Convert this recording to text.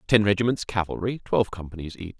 10 regiments cavalry, 12 companies each.